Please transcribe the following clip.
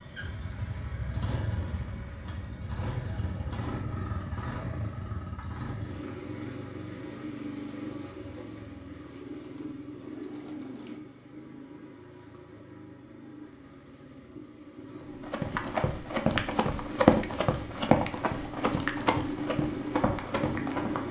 (no speech)